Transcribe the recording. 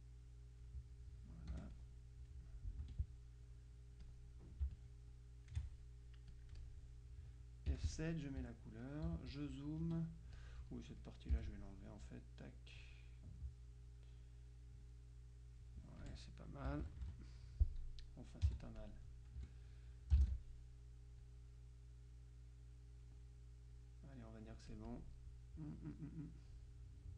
Voilà. F7, je mets la couleur, je zoome. Oui, cette partie-là, je vais l'enlever en fait. Tac. Ouais, c'est pas mal. Enfin, c'est pas mal. Allez, on va dire que c'est bon.